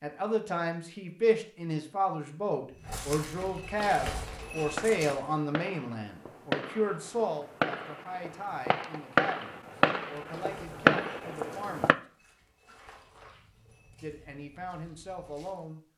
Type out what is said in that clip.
At other times he fished in his father's boat, or drove calves for sale on the mainland, or cured salt after high tide in the cabin, or collected catch for the farmers. And he found himself alone,